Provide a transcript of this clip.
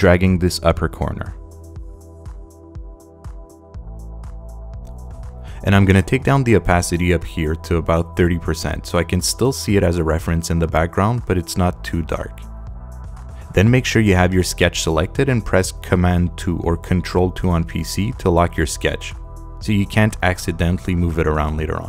dragging this upper corner. And I'm going to take down the opacity up here to about 30% so I can still see it as a reference in the background, but it's not too dark. Then make sure you have your sketch selected and press Command 2 or Control 2 on PC to lock your sketch, so you can't accidentally move it around later on.